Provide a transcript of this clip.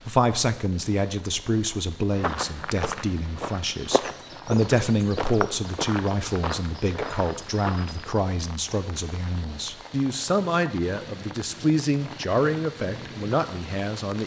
For 5 seconds the edge of the spruce was ablaze in death-dealing flashes, and the deafening reports of the 2 rifles and the big Colt drowned the cries and struggles of the animals. To give you some idea of the displeasing, jarring effect monotony has on the